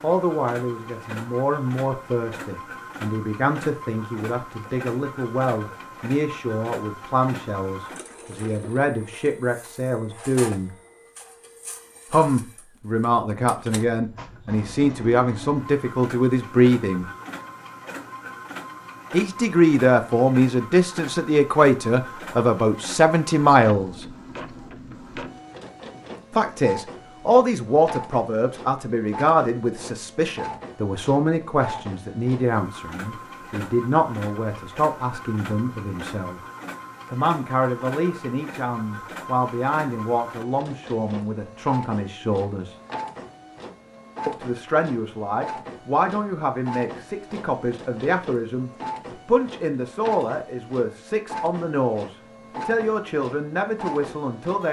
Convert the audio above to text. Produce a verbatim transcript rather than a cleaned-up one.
All the while he was getting more and more thirsty, and he began to think he would have to dig a little well near shore with clamshells, as he had read of shipwrecked sailors doing. "Hum," remarked the captain again, and he seemed to be having some difficulty with his breathing. "Each degree therefore means a distance at the equator of about seventy miles. Fact is, all these water proverbs are to be regarded with suspicion." There were so many questions that needed answering, he did not know where to stop asking them of himself. The man carried a valise in each hand, while behind him walked a longshoreman with a trunk on his shoulders. Up to the strenuous like, why don't you have him make sixty copies of the aphorism, "Punch in the solar is worth six on the nose. Tell your children never to whistle until they